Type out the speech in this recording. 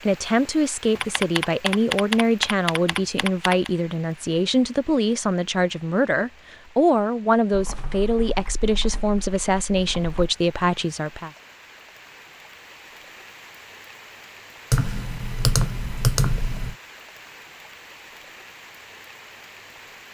An attempt to escape the city by any ordinary channel would be to invite either denunciation to the police on the charge of murder, or one of those fatally expeditious forms of assassination of which the Apaches are past.